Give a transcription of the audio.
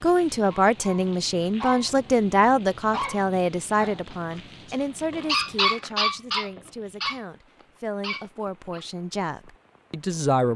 Going to a bartending machine, Bonge looked and dialed the cocktail they had decided upon and inserted his key to charge the drinks to his account, filling a 4-portion jug. Desirable.